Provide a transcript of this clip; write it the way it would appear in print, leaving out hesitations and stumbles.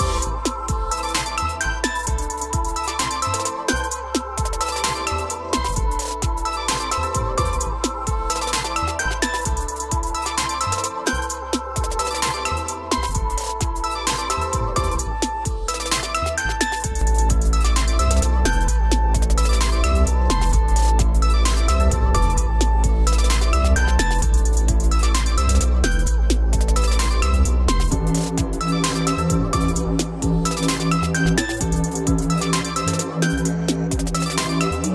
(no speech)